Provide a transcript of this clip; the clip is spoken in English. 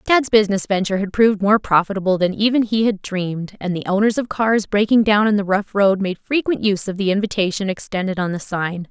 Dad's business venture had proved more profitable than even he had dreamed, and the owners of cars breaking down on the rough road made frequent use of the invitation extended on the sign.